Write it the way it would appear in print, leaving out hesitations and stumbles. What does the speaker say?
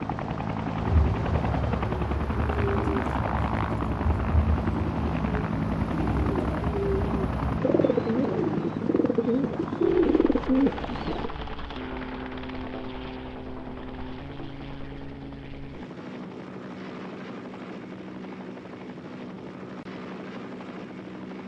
(no speech)